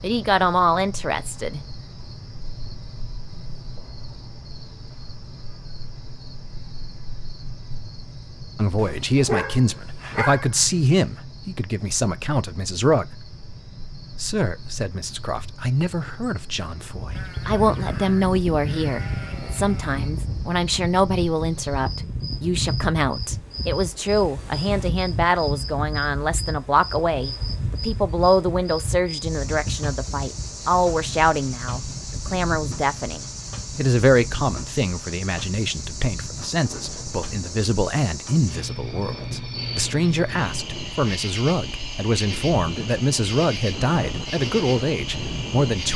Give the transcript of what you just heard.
He got them all interested. On a voyage, he is my kinsman. If I could see him, he could give me some account of Mrs. Rugg. Sir, said Mrs. Croft, I never heard of John Foy. I won't let them know you are here. Sometimes, when I'm sure nobody will interrupt, you shall come out. It was true. A hand-to-hand battle was going on less than a block away. The people below the window surged in the direction of the fight. All were shouting now. The clamor was deafening. It is a very common thing for the imagination to paint for the senses, both in the visible and invisible worlds. The stranger asked for Mrs. Rugg, and was informed that Mrs. Rugg had died at a good old age, more than